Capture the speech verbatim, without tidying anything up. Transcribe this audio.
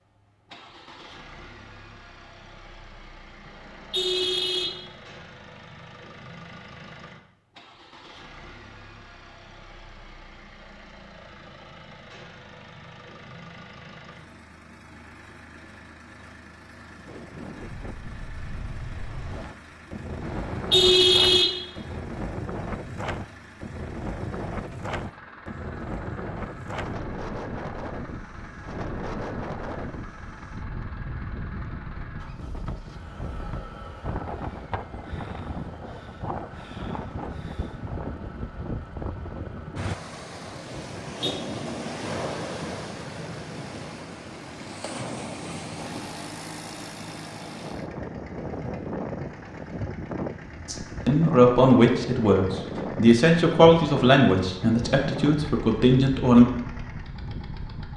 Or upon which it works. The essential qualities of language and its aptitudes were contingent on